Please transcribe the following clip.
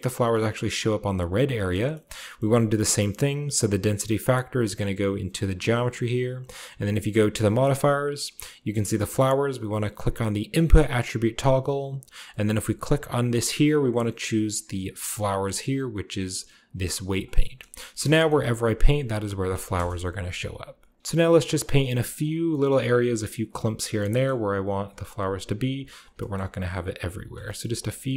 the flowers actually show up on the red area. We want to do the same thing, so the density factor is going to go into the geometry here, and then if you go to the modifiers, you can see the flowers. We want to click on the input attribute toggle, and then if we click on this here, we want to choose the flowers here, which is this weight paint. So now wherever I paint, that is where the flowers are going to show up. So now let's just paint in a few little areas, a few clumps here and there where I want the flowers to be, but we're not going to have it everywhere. So just a few